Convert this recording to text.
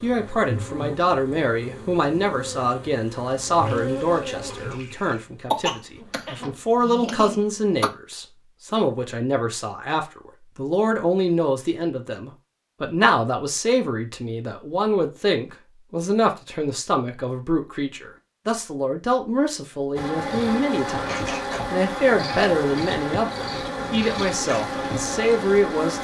Here I parted from my daughter Mary, whom I never saw again till I saw her in Dorchester, returned from captivity, and from 4 little cousins and neighbors, some of which I never saw afterward. The Lord only knows the end of them, but now that was savory to me that one would think was enough to turn the stomach of a brute creature. Thus the Lord dealt mercifully with me many times, and I fared better than many of them. Eat it myself, and savory it was